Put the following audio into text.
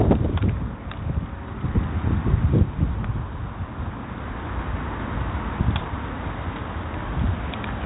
(no speech)